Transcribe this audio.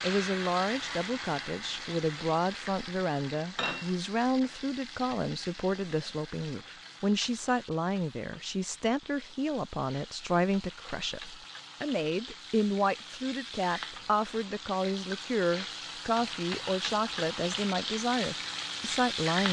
It was a large double cottage with a broad front veranda whose round fluted columns supported the sloping roof. When she saw it lying there, she stamped her heel upon it, striving to crush it. A maid in white fluted cap offered the collies liqueur, coffee, or chocolate as they might desire. She saw it lying